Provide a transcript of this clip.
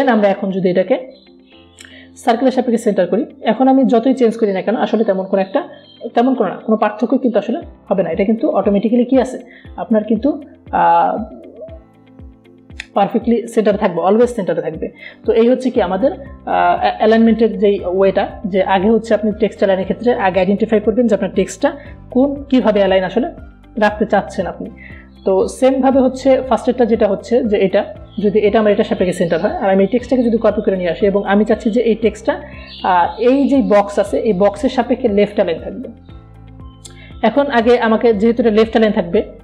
আমরা এখন যদি এটাকে সার্কেলের সাপেক্ষে সেন্টার করি, এখন আমি যতই চেঞ্জ করি না কেন আসলে তেমন কোনো পার্থক্য কিন্তু আসলে হবে না। এটা কিন্তু অটোমেটিক্যালি কি আছে, আপনার কিন্তু পারফেক্টলি সেন্টারে থাকবে, অলওয়েজ সেন্টারে থাকবে। তো এই হচ্ছে কি আমাদের অ্যালাইনমেন্টের যেই ওয়েটা, যে আগে হচ্ছে আপনি টেক্সট অ্যালাইনের ক্ষেত্রে আগে আইডেন্টিফাই করবেন যে আপনার টেক্সটটা কীভাবে অ্যালাইন আসলে রাখতে চাচ্ছেন আপনি। তো সেমভাবে হচ্ছে ফার্স্টেরটা যেটা হচ্ছে যে এটা যদি আমার এটা সাপেক্ষে সেন্টার হয় আর আমি এই টেক্সটটাকে যদি কপি করে নিয়ে আসি এবং আমি চাচ্ছি যে এই টেক্সটটা এই যে বক্স আছে এই বক্সের সাপেক্ষে লেফট অ্যালাইন থাকবে। এখন আগে আমাকে যেহেতু এটা লেফট অ্যালাইন থাকবে